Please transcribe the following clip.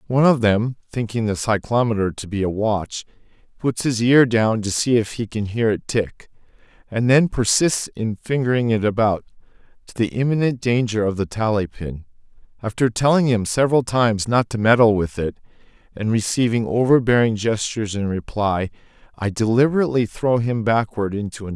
One of them, thinking the cyclometer to be a watch, puts his ear down to see if he can hear it tick, and then persists in fingering it about, to the imminent danger of the tally pin. After telling him several times not to meddle with it, and receiving overbearing gestures in reply, I deliberately throw him backward into an